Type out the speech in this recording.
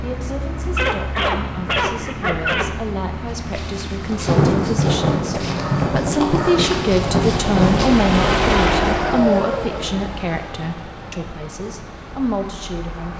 The observance has dropped on the emphasis of words, a likewise practised with consulting physicians, but sympathy should give to the tone or manner of the letter a more affectionate character. Places a multitude of